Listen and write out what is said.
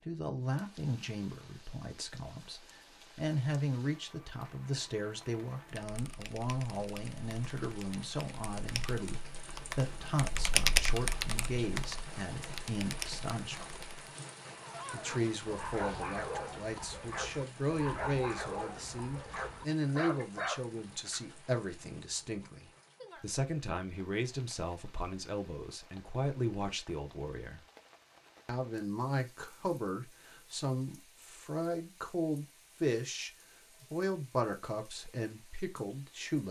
to the laughing chamber, replied Scollops. And having reached the top of the stairs, they walked down a long hallway and entered a room so odd and pretty that Tot stopped short and gazed at it in astonishment. The trees were full of electric lights, which shed brilliant rays over the scene and enabled the children to see everything distinctly. The second time he raised himself upon his elbows and quietly watched the old warrior. I have in my cupboard some fried cold fish, boiled buttercups, and pickled shoelaces.